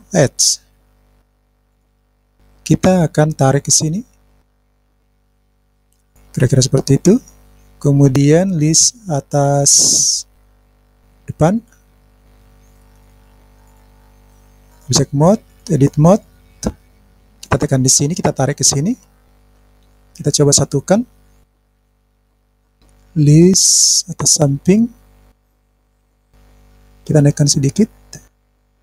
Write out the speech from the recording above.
Kita akan tarik ke sini. Kira-kira seperti itu. Kemudian list atas depan. Object mode, edit mode. Kita tekan di sini, kita tarik ke sini. Kita coba satukan. List atas samping. Kita naikkan sedikit.